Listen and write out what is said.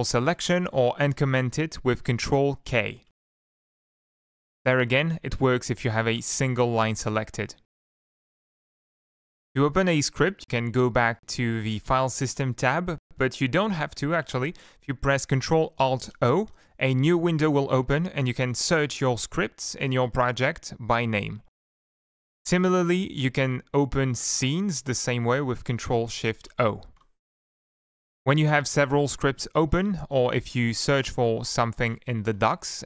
selection or uncomment it with Ctrl-K. There again, it works if you have a single line selected. To open a script, you can go back to the File System tab, but you don't have to actually. If you press Ctrl-Alt-O, a new window will open and you can search your scripts in your project by name. Similarly, you can open scenes the same way with Ctrl-Shift-O. When you have several scripts open, or if you search for something in the docs